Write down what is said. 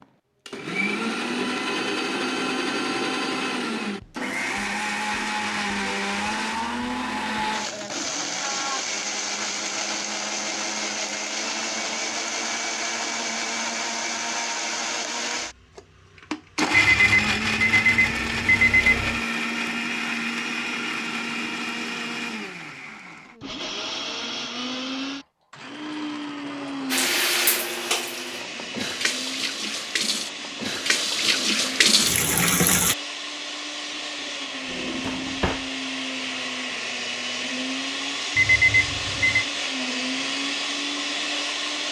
(no speech)